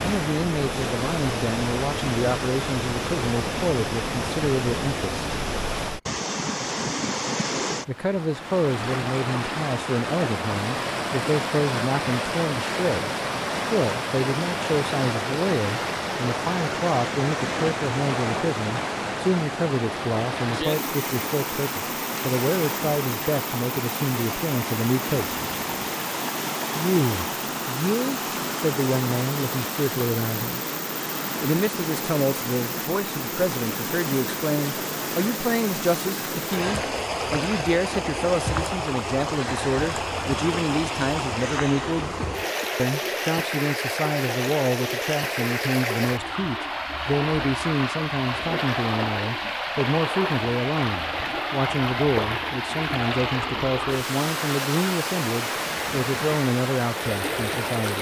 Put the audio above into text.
Some of the inmates of the Lyons gang were watching the operations of the prison with clothes with considerable interest. The cut of his clothes would have made him pass for an elegant man if those clothes had not been torn to shreds. Still, they did not show signs of wear, and the fine cloth beneath the careful hands of the prisoner soon recovered its gloss and the part which was still perfect, for the wearer tried his best to make it assume the appearance of a new coat. You? Said the young man, looking fearfully around him. In the midst of this tumult, the voice of the president prepared to exclaim, "Are you playing with justice, Hakim? And do you dare set your fellow citizens an example of disorder, which even in these times has never been equaled?" Then, crouched against the side of the wall which attracts and retains the most heat, they may be seen sometimes talking to one another, but more frequently alone, watching the door, which sometimes opens to call forth one from the gloomy assemblage, or to throw in another outcast from society.